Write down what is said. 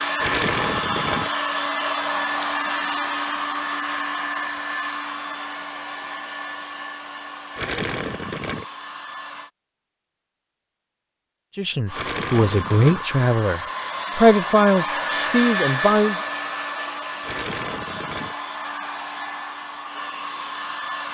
Who was a great traveler. Private Files sees and binds